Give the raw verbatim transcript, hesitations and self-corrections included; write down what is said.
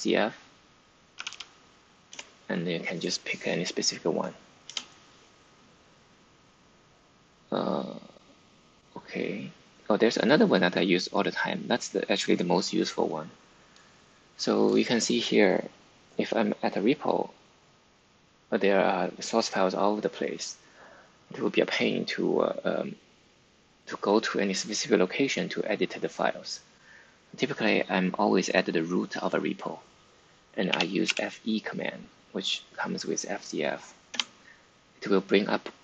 C F, and you can just pick any specific one. Uh, okay. Oh, there's another one that I use all the time. That's the, actually the most useful one. So you can see here, if I'm at a repo, there are source files all over the place. It would be a pain to uh, um, to go to any specific location to edit the files. Typically, I'm always at the root of a repo, and I use F E command, which comes with F C F. It will bring up